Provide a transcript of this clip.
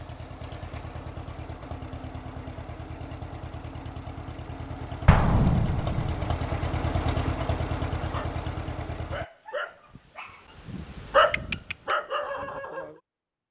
(no speech)